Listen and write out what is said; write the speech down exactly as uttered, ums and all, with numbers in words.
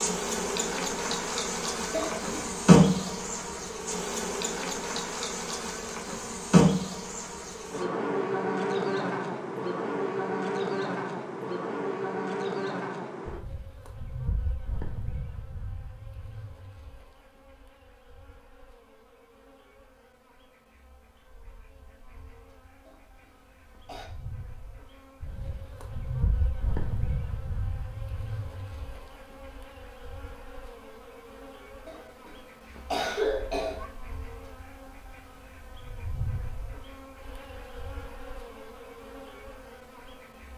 (no speech)